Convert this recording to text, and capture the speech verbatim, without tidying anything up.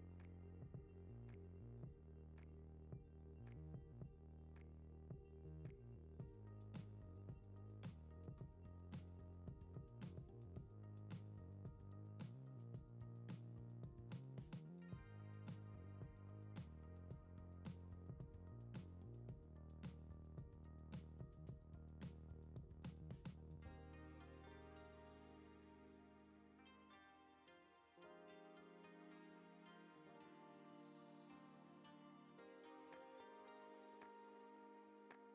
(no speech)